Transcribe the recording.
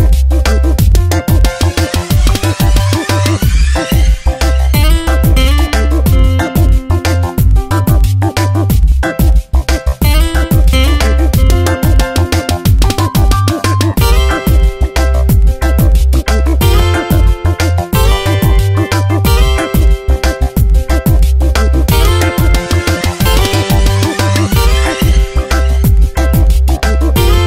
(no speech)